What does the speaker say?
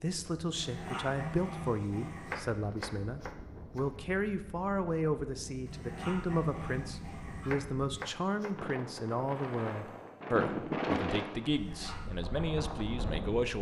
"This little ship which I have built for you," said Labismena, "will carry you far away over the sea to the kingdom of a prince who is the most charming prince in all the world." "Perfect. We can take the gigs, and as many as please may go ashore."